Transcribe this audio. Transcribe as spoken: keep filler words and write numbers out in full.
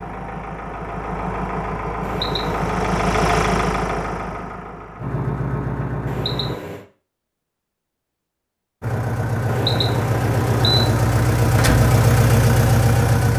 (no speech)